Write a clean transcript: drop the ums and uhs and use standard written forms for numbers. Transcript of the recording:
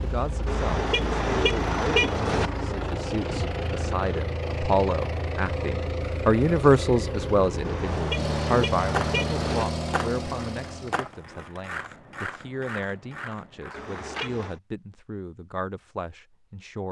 The gods themselves such as Zeus, Poseidon, Apollo, Athene, are universals as well as individuals, carved by with simple blocks whereupon the necks of the victims had lain, with here and there deep notches where the steel had bitten through the guard of flesh and shore